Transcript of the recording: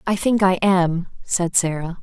"I think I am," said Sarah.